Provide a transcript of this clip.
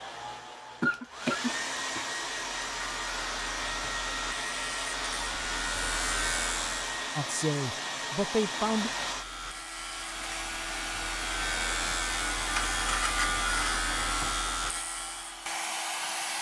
I'll say, but they found...